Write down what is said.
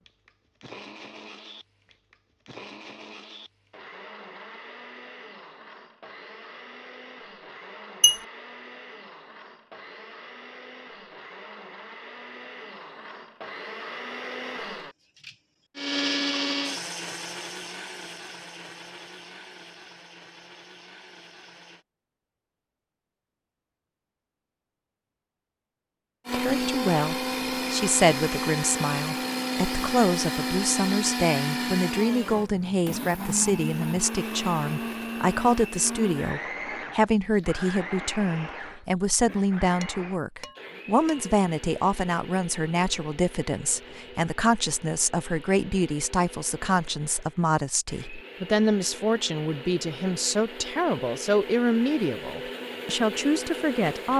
"Very well," she said with a grim smile. At the close of a blue summer's day, when the dreamy golden haze wrapped the city in a mystic charm, I called at the studio, having heard that he had returned and was settling down to work. Woman's vanity often outruns her natural diffidence, and the consciousness of her great beauty stifles the conscience of modesty. But then the misfortune would be to him so terrible, so irremediable. I shall choose to forget all